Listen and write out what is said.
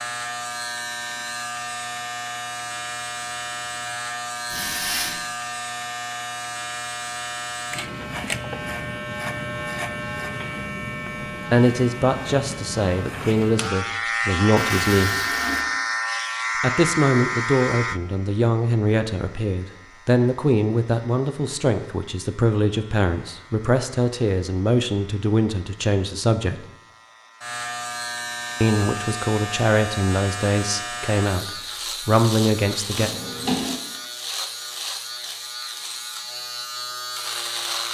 And it is but just to say that Queen Elizabeth was not his niece. At this moment the door opened and the young Henrietta appeared. Then the Queen, with that wonderful strength which is the privilege of parents, repressed her tears and motioned to De Winter to change the subject. The Queen, which was called a chariot in those days, came out, rumbling against the gate.